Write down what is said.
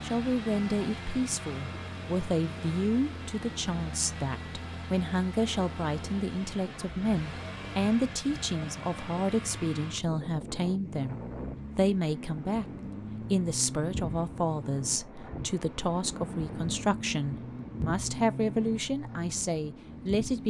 shall we render it peaceful, with a view to the chance that, when hunger shall brighten the intellect of men, and the teachings of hard experience shall have tamed them, they may come back, in the spirit of our fathers, to the task of reconstruction. Must have revolution? I say, let it be